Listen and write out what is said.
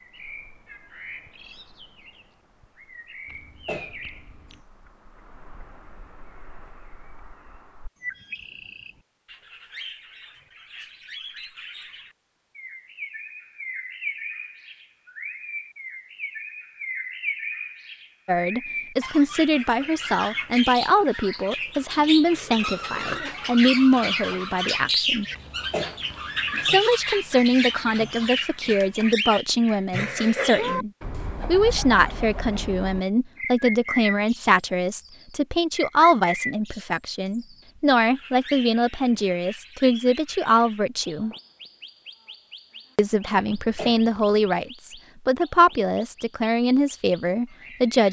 Bird is considered by herself and by all the people as having been sanctified and made more holy by the action. So much concerning the conduct of the fakirs and debauching women seems certain. We wish not, fair countrywomen, like the declaimer and satirist, to paint you all vice and imperfection, nor, like the venal panegyrist, to exhibit you all virtue, of having profaned the holy rites, but the populace, declaring in his favor, the judge